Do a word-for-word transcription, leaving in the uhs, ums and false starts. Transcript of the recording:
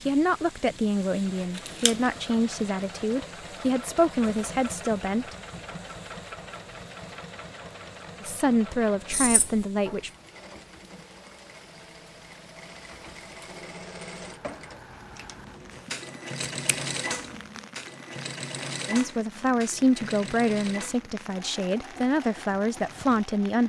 He had not looked at the Anglo-Indian. He had not changed his attitude. He had spoken with his head still bent. A sudden thrill of triumph and delight which where the flowers seem to grow brighter in the sanctified shade than other flowers that flaunt in the un